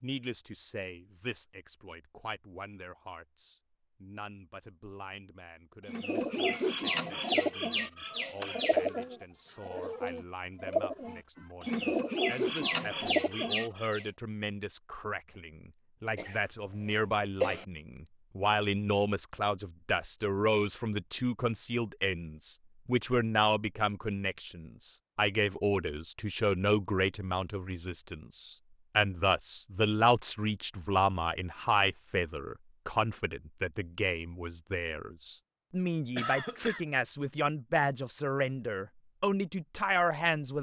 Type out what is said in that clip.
Needless to say, this exploit quite won their hearts. None but a blind man could have missed the mistake they showed me when, all bandaged and sore, I lined them up next morning. As this happened, we all heard a tremendous crackling, like that of nearby lightning, while enormous clouds of dust arose from the two concealed ends, which were now become connections. I gave orders to show no great amount of resistance, and thus the louts reached Vlama in high feather, confident that the game was theirs. Mean ye by tricking us with yon badge of surrender, only to tie our hands with